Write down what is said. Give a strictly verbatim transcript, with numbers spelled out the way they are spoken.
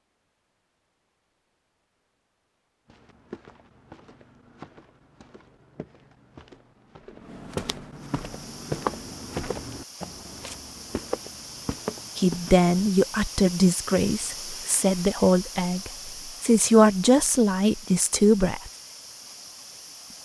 "Then, you utter disgrace," said the old hag, "since you are just like these two brats."